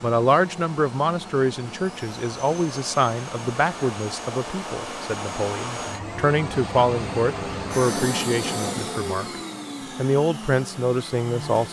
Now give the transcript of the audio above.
But a large number of monasteries and churches is always a sign of the backwardness of a people, said Napoleon, turning to Caulaincourt for appreciation of this remark. And the old prince, noticing this, also